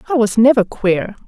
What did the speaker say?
I was never queer.